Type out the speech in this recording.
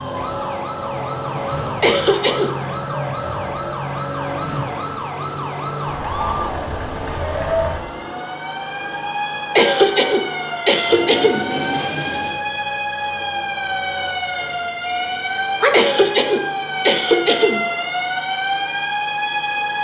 (no speech)